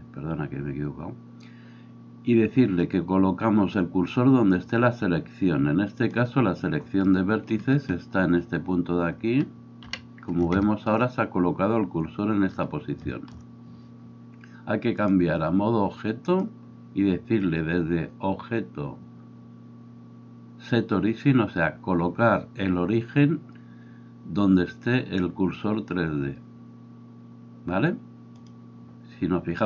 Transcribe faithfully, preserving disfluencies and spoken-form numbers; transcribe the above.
perdona que me he equivocado, y decirle que colocamos el cursor donde esté la selección. En este caso la selección de vértices está en este punto de aquí. Como vemos ahora se ha colocado el cursor en esta posición. Hay que cambiar a modo objeto y decirle desde objeto set origin, o sea, colocar el origen donde esté el cursor tres D. ¿Vale? Si nos fijamos